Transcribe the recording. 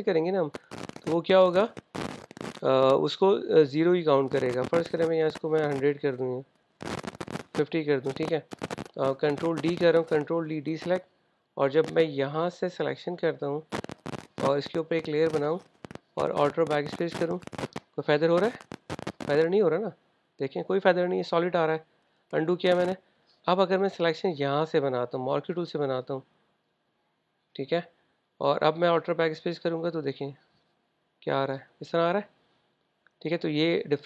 करेंगे ना हम, तो वो क्या होगा, उसको 0 ही काउंट करेगा। फ़र्ज़ करें मैं यहाँ इसको मैं 100 कर दूँ, 50 कर दूँ, ठीक है। कंट्रोल डी कर रहा हूँ, कंट्रोल डी सेलेक्ट, और जब मैं यहाँ से सिलेक्शन करता हूँ और इसके ऊपर एक लेयर बनाऊँ और ऑल्टर बैक स्पेस करूँ, कोई फेदर हो रहा है? फेदर नहीं हो रहा ना, देखें कोई फेदर नहीं है, सॉलिड आ रहा है। अंडू किया मैंने। अब अगर मैं सिलेक्शन यहाँ से बनाता हूँ, मार्क्यू टूल से बनाता हूँ, ठीक है, और अब मैं ऑल्टर बैक स्पेस करूँगा तो देखें क्या आ रहा है, इस तरह आ रहा है, ठीक है। तो ये